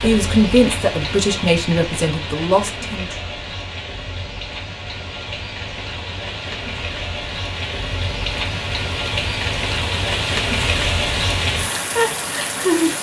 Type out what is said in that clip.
He was convinced that the British nation represented the lost territory.